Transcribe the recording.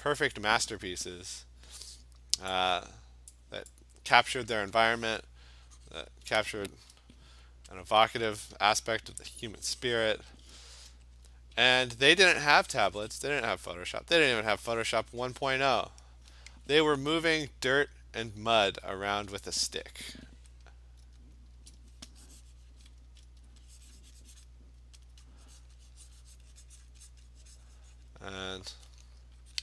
perfect masterpieces that captured their environment, that captured an evocative aspect of the human spirit. And they didn't have tablets, they didn't have Photoshop, they didn't even have Photoshop 1.0. They were moving dirt and mud around with a stick. And